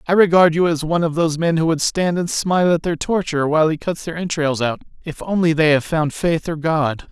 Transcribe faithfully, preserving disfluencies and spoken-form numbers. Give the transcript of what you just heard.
I regard you as one of those men who would stand and smile at their torture while he cuts their entrails out. If only they have found faith or God.